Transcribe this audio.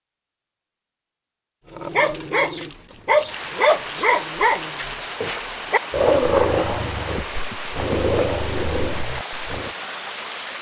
(no speech)